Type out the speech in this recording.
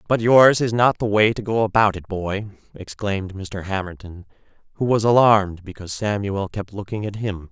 "But yours is not the way to go about it, boy," exclaimed Mr. Hamerton, who was alarmed because Samuel kept looking at him.